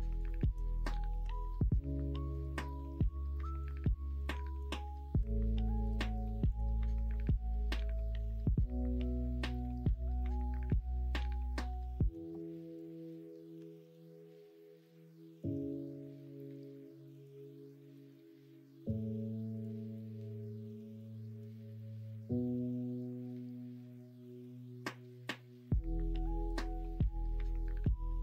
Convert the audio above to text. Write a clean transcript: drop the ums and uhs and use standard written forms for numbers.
(no speech)